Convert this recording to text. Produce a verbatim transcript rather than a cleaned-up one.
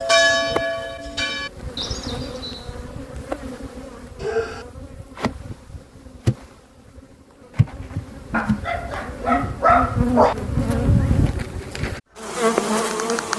(no speech)